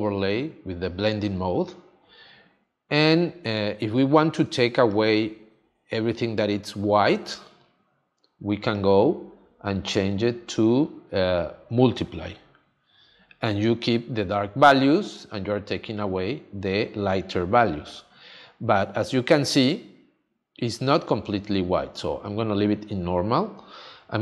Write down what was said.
overlay with the blending mode. And if we want to take away everything that it's white, we can go and change it to multiply. And you keep the dark values and you're taking away the lighter values. But as you can see, it's not completely white. So I'm going to leave it in normal.